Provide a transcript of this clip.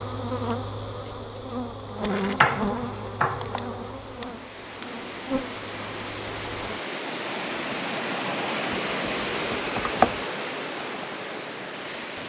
(no speech)